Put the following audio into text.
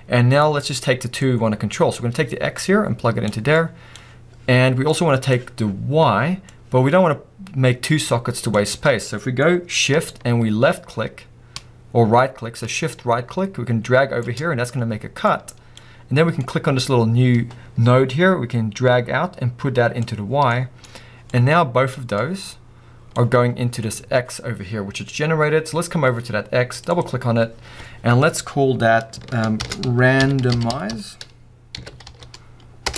And now let's just take the 2 we want to control. So we're going to take the X here and plug it into there. And we also want to take the Y, but we don't want to make 2 sockets to waste space. So if we go Shift and we left click, or right click, so Shift right click, we can drag over here and that's going to make a cut. And then we can click on this little new node here. We can drag out and put that into the Y. And now both of those are going into this X over here, which is generated. So let's come over to that X, double click on it, and let's call that randomize.